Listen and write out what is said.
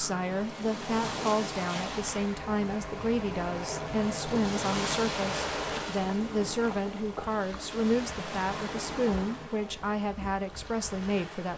"Sire, the fat falls down at the same time as the gravy does, and swims on the surface. Then the servant who carves removes the fat with a spoon which I have had expressly made for that purpose."